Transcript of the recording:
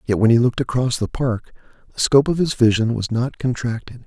Yet when he looked across the park, the scope of his vision was not contracted.